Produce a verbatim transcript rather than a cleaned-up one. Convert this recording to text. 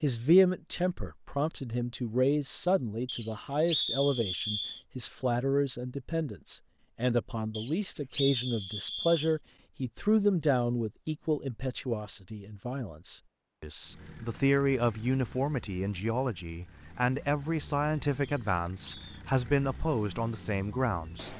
His vehement temper prompted him to raise suddenly to the highest elevation his flatterers and dependants; and upon the least occasion of displeasure he threw them down with equal impetuosity and violence. The theory of uniformity in geology, and every scientific advance, has been opposed on the same grounds.